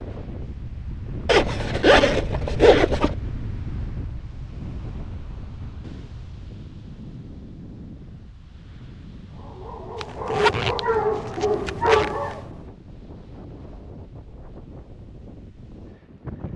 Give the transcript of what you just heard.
(no speech)